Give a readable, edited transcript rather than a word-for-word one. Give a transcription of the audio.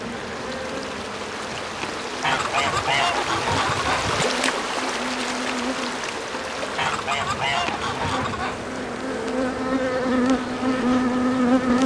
(no speech)